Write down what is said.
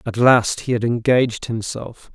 At last he had engaged himself